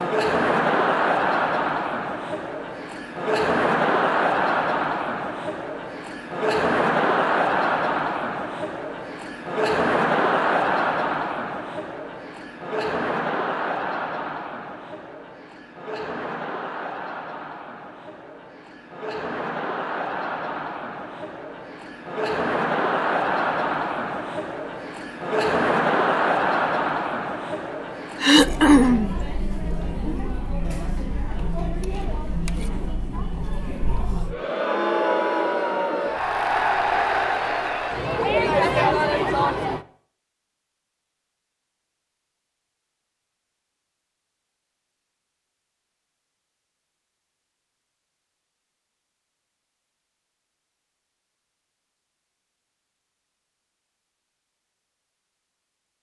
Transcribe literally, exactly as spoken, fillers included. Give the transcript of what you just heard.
(no speech)